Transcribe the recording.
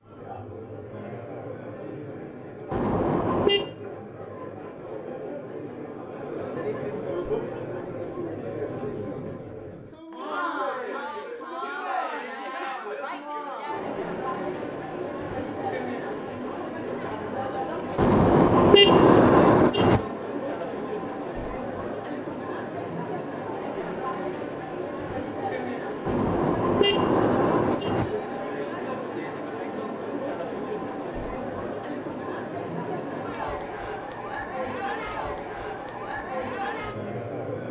(no speech)